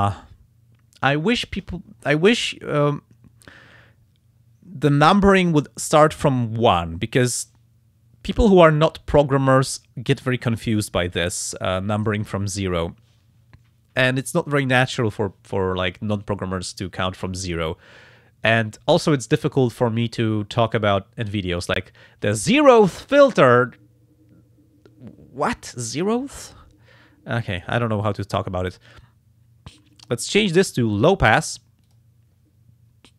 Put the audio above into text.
I wish the numbering would start from 1, because people who are not programmers get very confused by this numbering from 0. And it's not very natural for like non-programmers to count from 0. And also it's difficult for me to talk about in videos, like the 0th filter. What? 0th? Okay, I don't know how to talk about it. Let's change this to low pass.